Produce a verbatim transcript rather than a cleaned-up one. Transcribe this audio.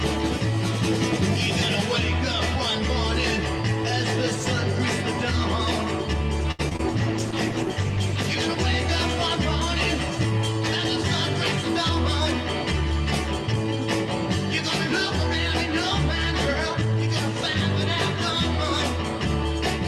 (no speech)